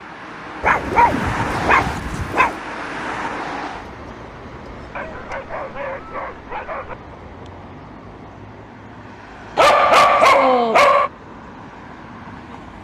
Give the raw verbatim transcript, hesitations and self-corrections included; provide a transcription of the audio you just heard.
(no speech)